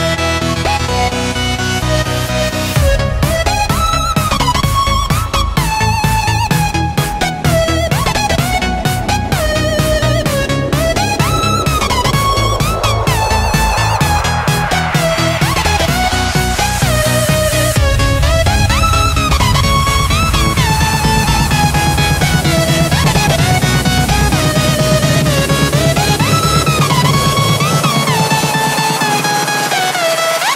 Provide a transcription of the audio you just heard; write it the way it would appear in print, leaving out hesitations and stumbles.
(no speech)